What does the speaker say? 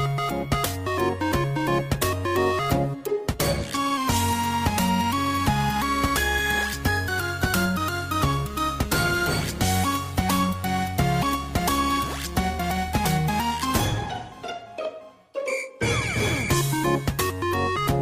(no speech)